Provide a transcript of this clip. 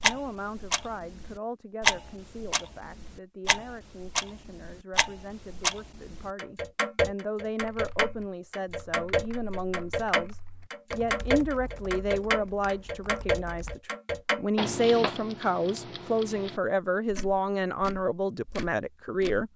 No amount of pride could altogether conceal the fact that the American commissioners represented the worsted party, and though they never openly said so, even among themselves, yet indirectly they were obliged to recognize the truth. When he sailed from Cowes, closing forever his long and honorable diplomatic career,